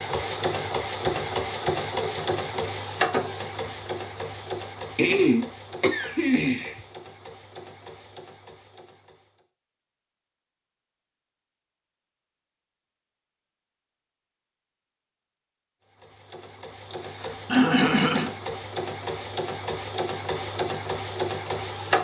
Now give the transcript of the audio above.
(no speech)